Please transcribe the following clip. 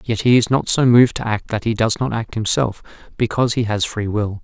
Yet he is not so moved to act that he does not act himself, because he has free will.